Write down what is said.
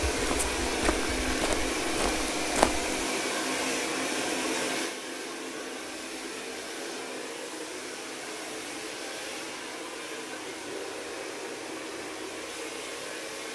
(no speech)